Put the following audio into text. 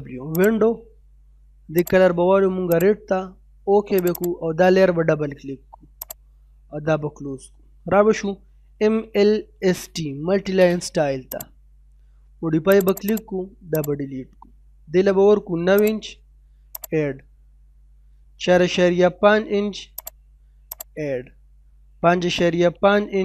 وینډو د کلر به وایو مونږه ریډ ته اوکې به کو او دا لیر به ډبل کلیک کو او دا به کلوز کو را به شو MLST ملټي لاین سټایل ته موډیفای به کلیک کو دا به ډیلیټ کو دې له به ورکو 9 انچ ایډ 4.5 انچ ایډ 5.5 انچ